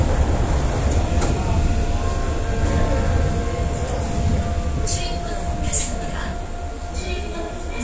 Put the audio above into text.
(no speech)